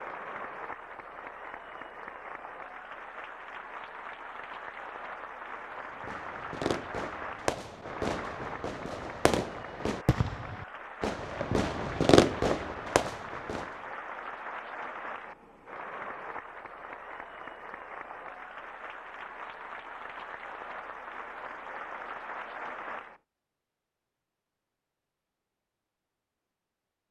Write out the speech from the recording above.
(no speech)